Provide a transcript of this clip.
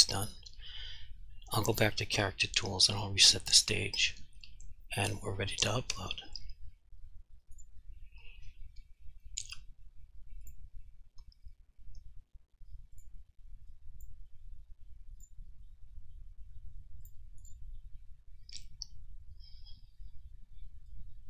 that's done. I'll go back to character tools and I'll reset the stage, and we're ready to upload.